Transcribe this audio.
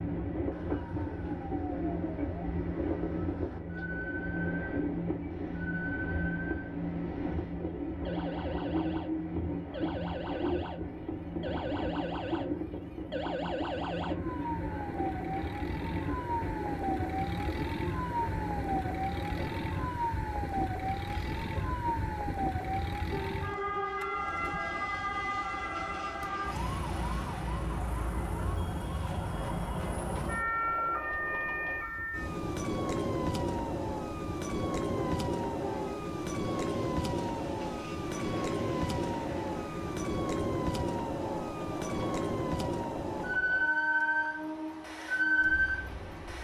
(no speech)